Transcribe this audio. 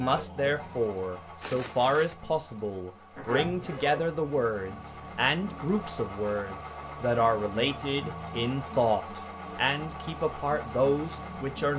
Must therefore, so far as possible, bring together the words and groups of words that are related in thought, and keep apart those which are